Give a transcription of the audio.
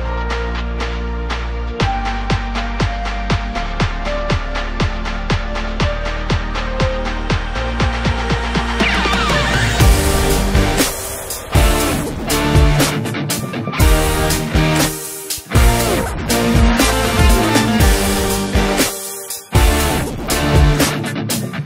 (no speech)